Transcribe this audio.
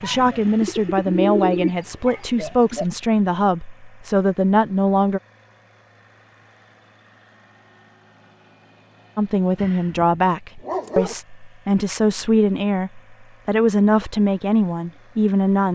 The shock administered by the mail wagon had split 2 spokes and strained the hub, so that the nut no longer. Something within him draw back, and to so sweet an air that it was enough to make anyone, even a nun,